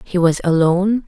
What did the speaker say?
He was alone,